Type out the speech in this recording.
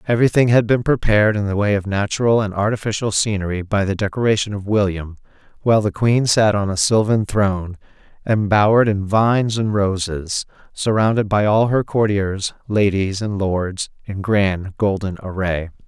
Everything had been prepared in the way of natural and artificial scenery by the decoration of William, while the Queen sat on a sylvan throne, embowered in vines and roses, surrounded by all her courtiers, ladies, and lords, in grand golden array.